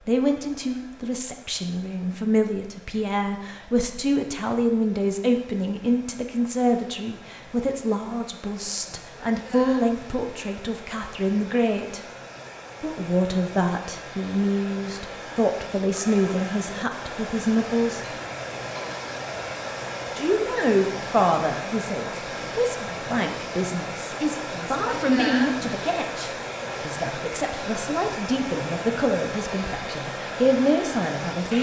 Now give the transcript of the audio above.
They went into the reception room, familiar to Pierre, with 2 Italian windows opening into the conservatory, with its large bust and full-length portrait of Catherine the Great. "What of that?" he mused, thoughtfully smoothing his hat with his knuckles. "Do you know, Father," he said, "this bank business is far from being much of a catch. Is that, except for a slight deepening of the colour of his complexion, he gave no sign of having seen